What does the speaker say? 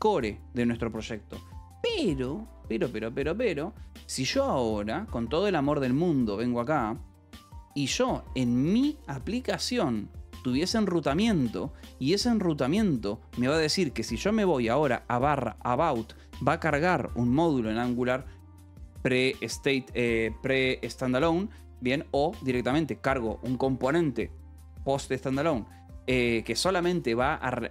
core de nuestro proyecto. Pero, si yo ahora, con todo el amor del mundo, vengo acá y yo en mi aplicación tuviese enrutamiento y ese enrutamiento me va a decir que si yo me voy ahora a barra about, va a cargar un módulo en Angular pre-standalone, bien, o directamente cargo un componente post-standalone que solamente va